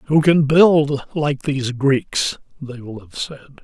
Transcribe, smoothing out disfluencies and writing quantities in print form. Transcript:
who can build like these Greeks, they will have said.